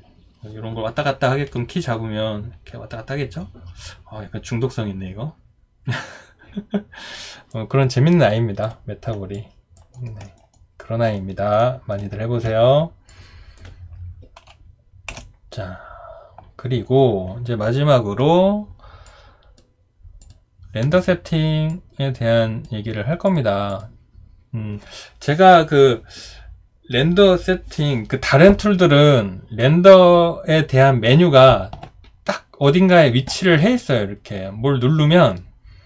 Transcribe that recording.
이런 걸 왔다 갔다 하게끔 키 잡으면 이렇게 왔다 갔다 하겠죠? 약간 중독성 있네 이거. 그런 재밌는 아이입니다. 메타볼이. 네, 그런 아이입니다. 많이들 해보세요. 자, 그리고 이제 마지막으로 렌더 세팅에 대한 얘기를 할 겁니다. 제가 그 렌더 세팅, 그 다른 툴들은 렌더에 대한 메뉴가 딱 어딘가에 위치를 해 있어요. 이렇게 뭘 누르면